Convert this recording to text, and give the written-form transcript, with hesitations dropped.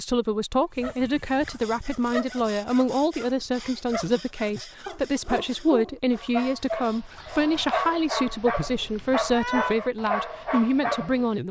Tulliver was talking, it had occurred to the rapid-minded lawyer, among all the other circumstances of the case, that this purchase would, in a few years to come, furnish a highly suitable position for a certain favourite lad whom he meant to bring on in the